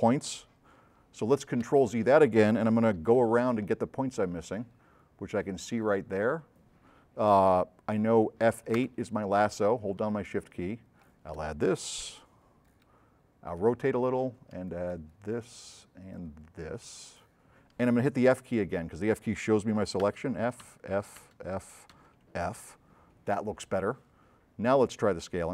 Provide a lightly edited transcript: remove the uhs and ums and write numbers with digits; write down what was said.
points. So let's Control Z that again, and I'm going to go around and get the points I'm missing, which I can see right there. I know F8 is my lasso. Hold down my Shift key. I'll add this. I'll rotate a little and add this and this. And I'm going to hit the F key again because the F key shows me my selection. F, F, F, F. That looks better. Now let's try the scaling.